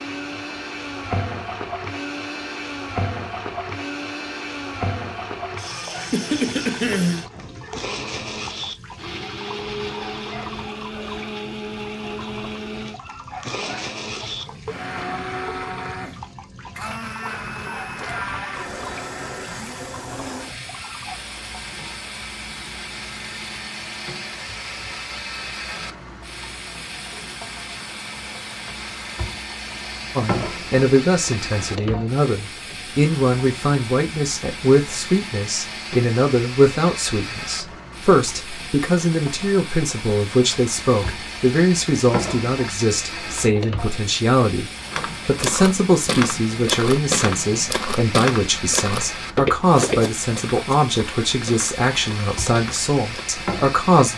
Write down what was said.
And of reverse intensity in another. In one we find whiteness with sweetness, in another without sweetness. First, because in the material principle of which they spoke, the various results do not exist save in potentiality. But the sensible species which are in the senses, and by which we sense, are caused by the sensible object which exists actually outside the soul, are caused